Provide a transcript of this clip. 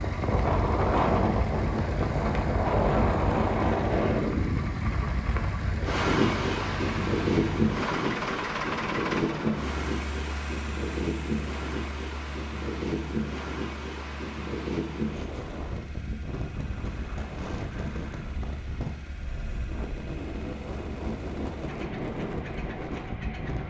(no speech)